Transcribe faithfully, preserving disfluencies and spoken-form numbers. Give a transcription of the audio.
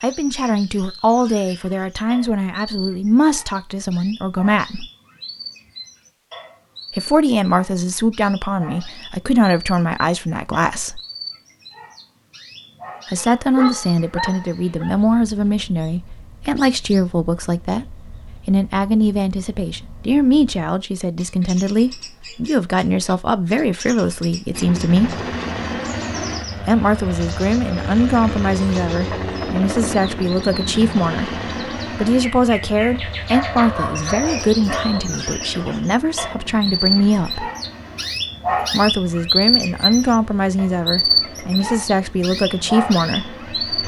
I've been chattering to her all day, for there are times when I absolutely must talk to someone or go mad. If forty Aunt Marthas had swooped down upon me, I could not have torn my eyes from that glass. I sat down on the sand and pretended to read the Memoirs of a Missionary. Aunt likes cheerful books like that. In an agony of anticipation. "Dear me, child," she said discontentedly. "You have gotten yourself up very frivolously, it seems to me." Aunt Martha was as grim and uncompromising as ever, and Missus Saxby looked like a chief mourner. But do you suppose I cared? Aunt Martha is very good and kind to me, but she will never stop trying to bring me up. Martha was as grim and uncompromising as ever, and Missus Saxby looked like a chief mourner.